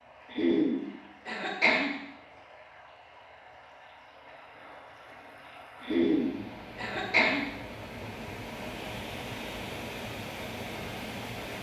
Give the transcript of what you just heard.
(no speech)